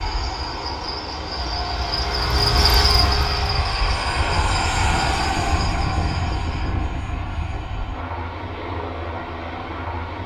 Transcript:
(no speech)